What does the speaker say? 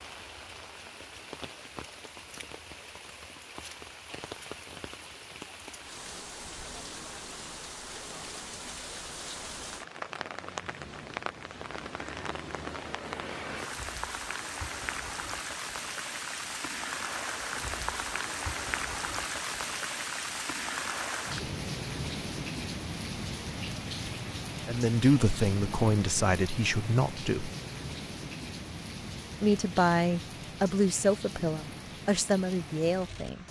And then do the thing the coin decided he should not do. Me to buy a blue sofa pillow or some other Yale thing.